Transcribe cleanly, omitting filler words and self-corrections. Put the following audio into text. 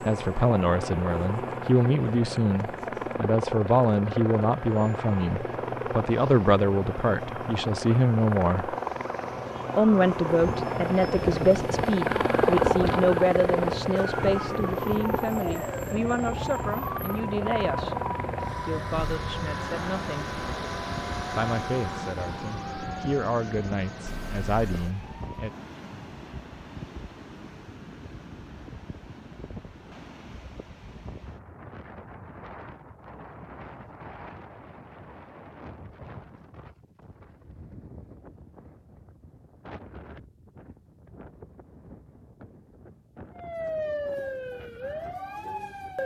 As for Pelennor, said Merlin, he will meet with you soon. And as for Valin, he will not be long from you. But the other brother will depart. You shall see him no more. On went the boat at Nettekke's best speed, which seemed no better than a snail's pace to the fleeing family. We want our supper, and you delay us. Still Father de Smet said nothing. By my faith, said Arthur, here are good knights, as I deem.